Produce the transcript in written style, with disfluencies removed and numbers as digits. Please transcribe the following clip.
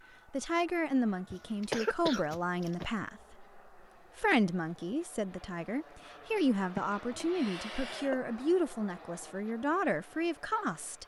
The tiger and the monkey came to a cobra lying in the path. "Friend monkey," said the tiger, "here you have the opportunity to procure a beautiful necklace for your daughter, free of cost.